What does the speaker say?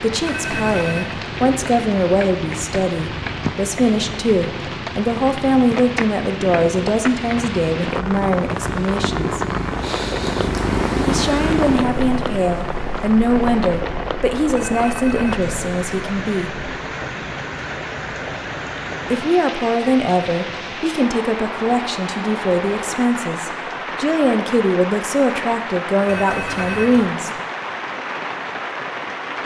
The chief's power, once Governor Weatherby's study, was finished too, and the whole family looked in at the doors a dozen times a day with admiring exclamations. He's shined and happy and pale, and no wonder, but he's as nice and interesting as he can be. If we are poorer than ever, we can take up a collection to defray the expenses. Julia and Kitty would look so attractive going about with tambourines.